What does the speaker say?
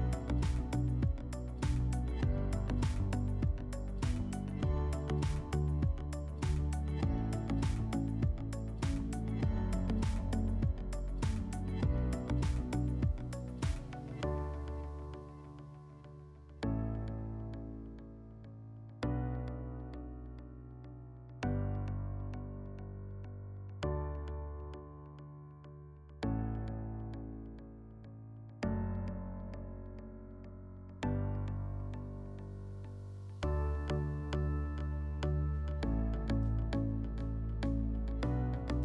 (no speech)